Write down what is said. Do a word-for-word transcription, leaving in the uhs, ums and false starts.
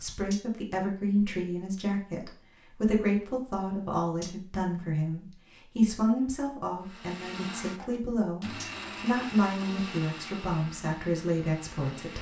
sprig of the evergreen tree in his jacket, with a grateful thought of all it had done for him, he swung himself off and landed safely below, not minding a few extra bumps after his late exploits at top speed.